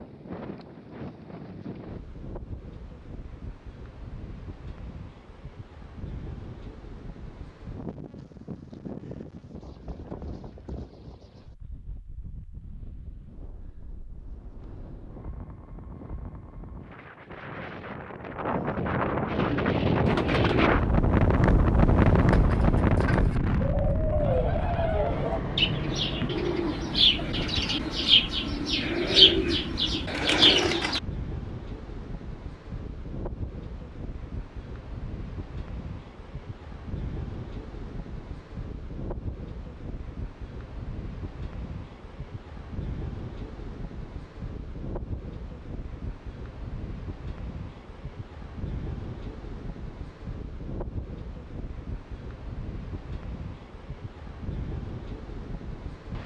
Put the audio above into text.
(no speech)